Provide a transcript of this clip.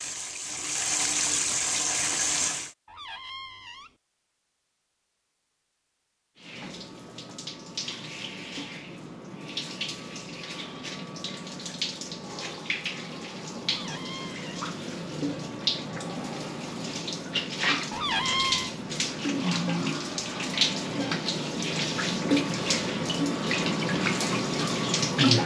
(no speech)